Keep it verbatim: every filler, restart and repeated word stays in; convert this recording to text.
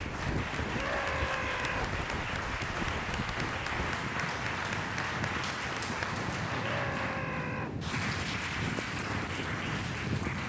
(no speech)